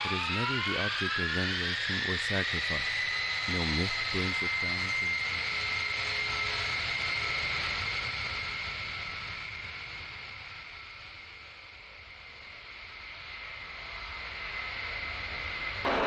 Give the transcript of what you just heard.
It is never the object of veneration or sacrifice. No myth brings it down to its level.